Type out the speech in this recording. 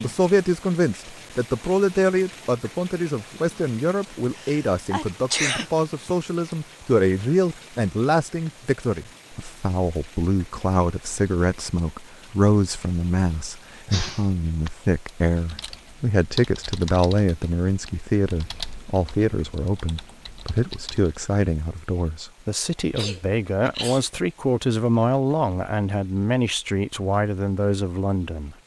The Soviet is convinced that the proletariat of the countries of Western Europe will aid us in conducting the cause of socialism to a real and lasting victory. A foul blue cloud of cigarette smoke rose from the mass and hung in the thick air. We had tickets to the ballet at the Mariinsky Theater. All theaters were open, but it was too exciting out of doors. The city of Vega was 3/4 of a mile long and had many streets wider than those of London.